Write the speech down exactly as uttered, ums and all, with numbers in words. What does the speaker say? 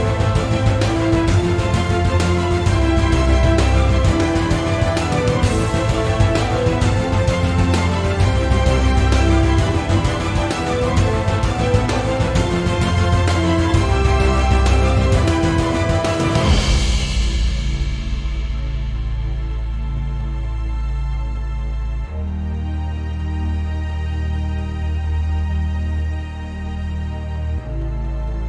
(no speech)